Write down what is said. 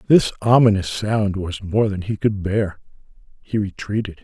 This ominous sound was more than he could bear. He retreated.